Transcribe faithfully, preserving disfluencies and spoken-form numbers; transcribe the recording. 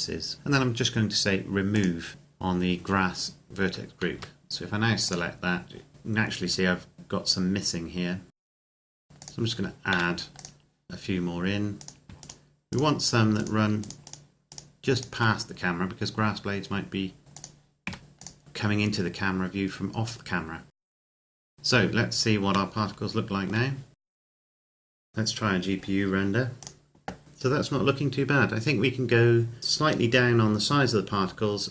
and then I'm just going to say remove on the grass vertex group. So if I now select that, you can actually see I've got some missing here. So I'm just going to add a few more in. We want some that run just past the camera because grass blades might be coming into the camera view from off the camera. So let's see what our particles look like now. Let's try a G P U render. So that's not looking too bad. I think we can go slightly down on the size of the particles